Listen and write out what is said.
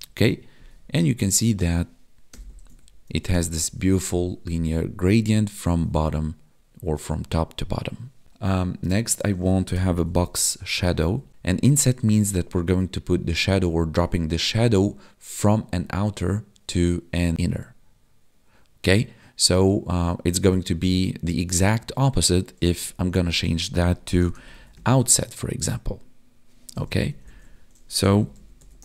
Okay, and you can see that it has this beautiful linear gradient from bottom or from top to bottom. Next, I want to have a box shadow, and inset means that we're going to put the shadow or dropping the shadow from an outer to an inner. Okay, so it's going to be the exact opposite if I'm going to change that to outset, for example. Okay, so